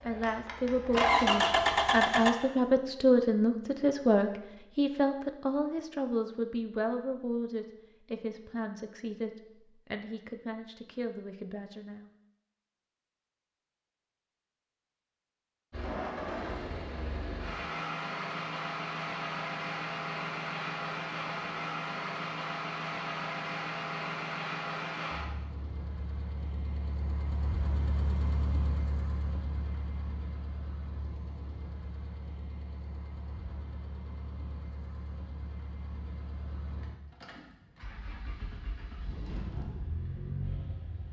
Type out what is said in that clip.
At last they were both finished, and as the rabbit stood and looked at his work he felt that all his troubles would be well rewarded if his plan succeeded, and he could manage to kill the wicked badger now.